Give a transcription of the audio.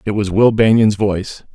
It was Will Banion's voice.